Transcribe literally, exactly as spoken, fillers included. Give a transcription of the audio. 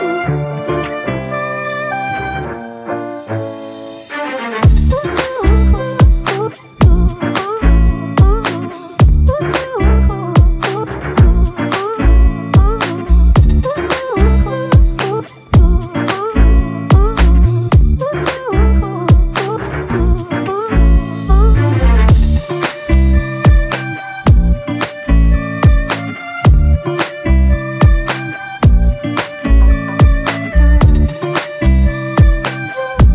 (no speech)